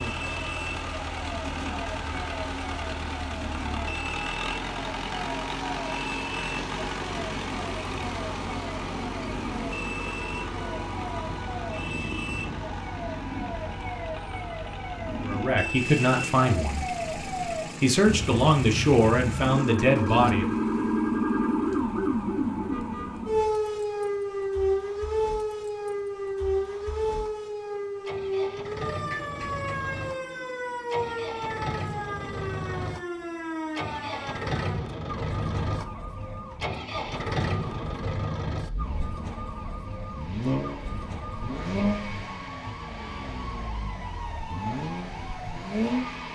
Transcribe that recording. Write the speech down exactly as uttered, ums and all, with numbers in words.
He could not find one. He searched along the shore and found the dead body.